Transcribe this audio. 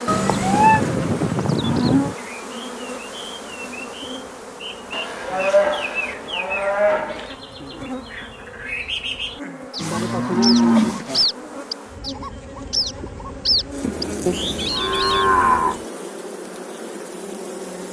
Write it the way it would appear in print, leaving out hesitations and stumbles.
(no speech)